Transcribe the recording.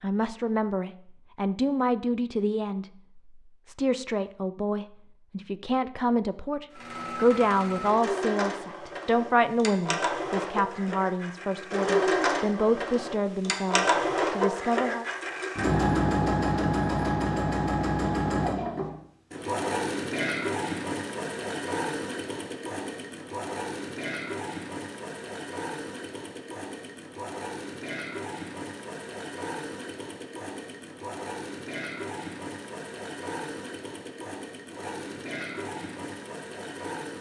I must remember it, and do my duty to the end. Steer straight, old boy, and if you can't come into port, go down with all sails set. Don't frighten the women, was Captain Harding's first order. Then both bestirred themselves to discover how...